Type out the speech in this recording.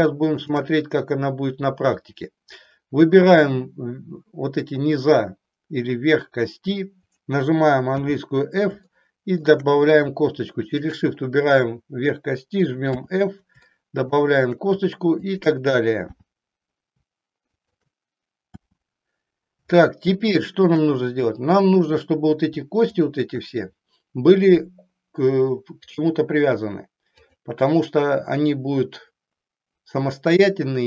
Сейчас будем смотреть, как она будет на практике. Выбираем вот эти низа или верх кости, нажимаем английскую F и добавляем косточку. Через Shift убираем верх кости, жмем F, добавляем косточку и так далее. Так, теперь что нам нужно сделать? Нам нужно, чтобы вот эти кости, вот эти все, были к чему-то привязаны. Потому что они будут самостоятельные.